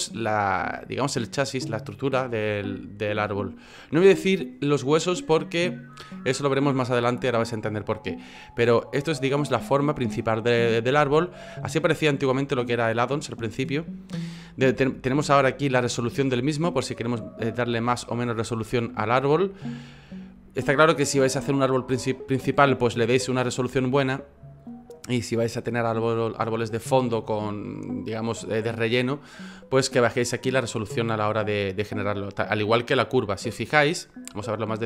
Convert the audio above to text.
digamos el chasis, la estructura del árbol. No voy a decir los huesos porque eso lo veremos más adelante, ahora vais a entender por qué. Pero esto es, digamos, la forma principal del árbol. Así parecía antiguamente lo que era el addons al principio. Tenemos ahora aquí la resolución del mismo, por si queremos darle más o menos resolución al árbol. Está claro que si vais a hacer un árbol principal, pues le deis una resolución buena. Y si vais a tener árboles de fondo con, digamos, de relleno, pues que bajéis aquí la resolución a la hora de generarlo. Al igual que la curva, si os fijáis, vamos a verlo más de